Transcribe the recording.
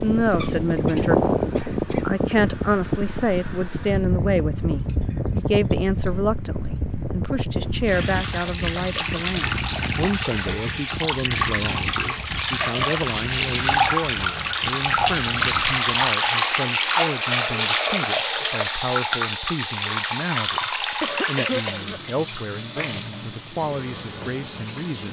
No, said Midwinter. I can't honestly say it would stand in the way with me. He gave the answer reluctantly, and pushed his chair back out of the light of the lamp. One Sunday, as he called on the Slay offices, he found Eveline alone in the drawing room, and affirming that Kingdom Art has from its origin been distinguished by a powerful and pleasing originality, and that meaning elsewhere in vain, with the qualities of grace and reason